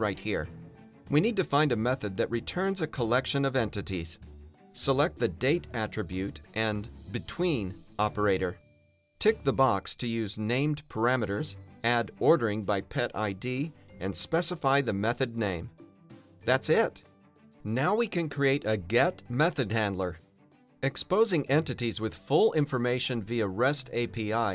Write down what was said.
right here. We need to find a method that returns a collection of entities. Select the date attribute and between operator. Tick the box to use named parameters, add ordering by pet ID, and specify the method name. That's it. Now we can create a GET method handler. Exposing entities with full information via REST API